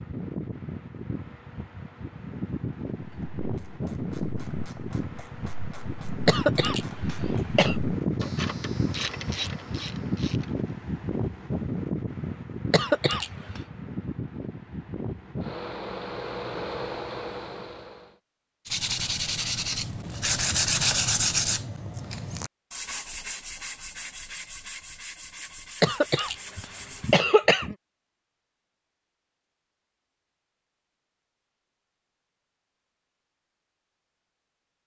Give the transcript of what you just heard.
(no speech)